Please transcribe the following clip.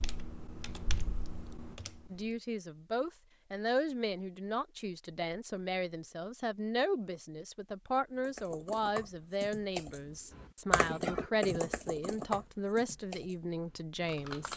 duties of both, and those men who do not choose to dance or marry themselves have no business with the partners or wives of their neighbors. Smiled incredulously and talked the rest of the evening to James.